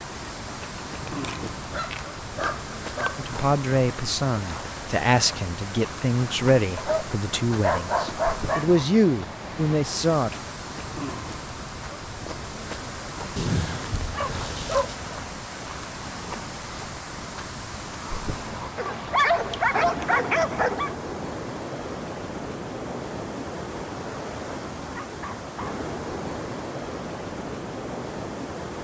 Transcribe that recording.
to Padre Passanha to ask him to get things ready for the 2 weddings. It was you whom they sought.